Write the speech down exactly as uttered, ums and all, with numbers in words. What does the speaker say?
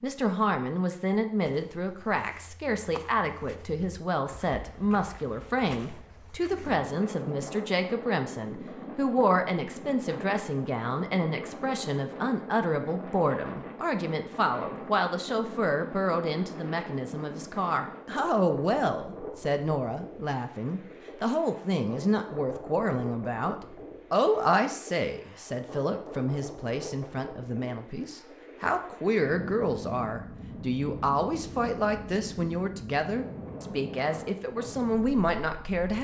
Mister Harmon was then admitted through a crack scarcely adequate to his well-set, muscular frame, to the presence of Mister Jacob Remsen, who wore an expensive dressing gown and an expression of unutterable boredom. Argument followed while the chauffeur burrowed into the mechanism of his car. "Oh, well," said Nora, laughing, "the whole thing is not worth quarreling about." "Oh, I say," said Philip from his place in front of the mantelpiece. "How queer girls are. Do you always fight like this when you're together?" "Speak as if it were someone we might not care to have."